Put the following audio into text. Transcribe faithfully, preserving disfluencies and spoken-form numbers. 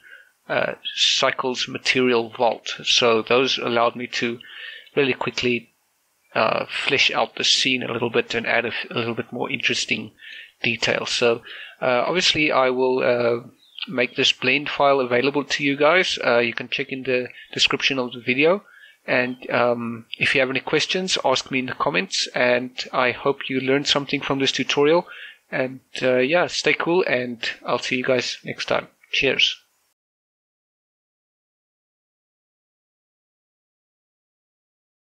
uh, Cycles Material Vault. So those allowed me to really quickly uh, flesh out the scene a little bit and add a, a little bit more interesting detail. So uh, obviously I will uh, make this blend file available to you guys. Uh, you can check in the description of the video. And um, if you have any questions, ask me in the comments. And I hope you learned something from this tutorial. And uh, yeah, stay cool, and I'll see you guys next time. Cheers.